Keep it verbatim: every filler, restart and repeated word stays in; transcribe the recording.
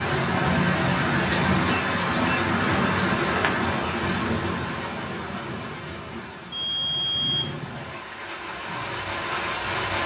(no speech)